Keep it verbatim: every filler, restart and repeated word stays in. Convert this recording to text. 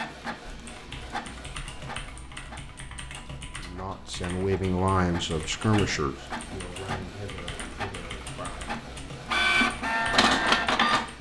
Knots and waving lines of skirmishers.